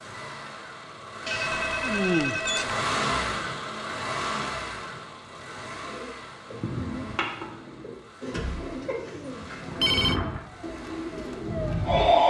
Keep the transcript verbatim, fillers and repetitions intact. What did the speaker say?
Mm.